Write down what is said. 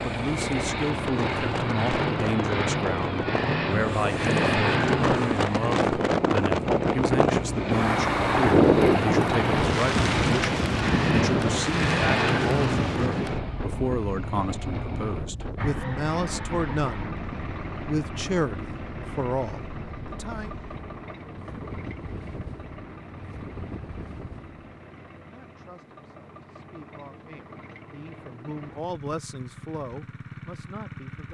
But Lucy skillfully kept him off the dangerous ground, whereby he fell deeper in love than ever. He was anxious that no one should hear, that he should take up his rightful position, and should receive back all from her before Lord Coniston proposed. With malice toward none, with charity for all. Time. He from whom all blessings flow must not be forgotten.